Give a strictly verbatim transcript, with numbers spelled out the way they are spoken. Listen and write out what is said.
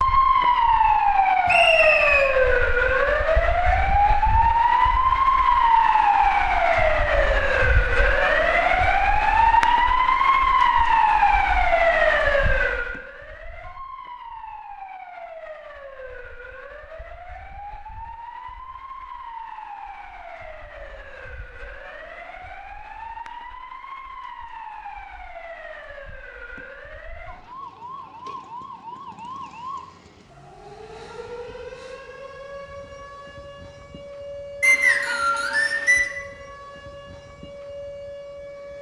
(no speech)